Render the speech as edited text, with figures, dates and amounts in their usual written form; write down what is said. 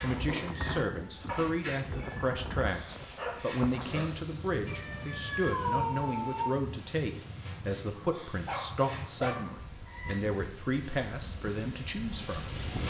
The magician's servants hurried after the fresh tracks, but when they came to the bridge, they stood, not knowing which road to take, as the footprints stopped suddenly, and there were 3 paths for them to choose from.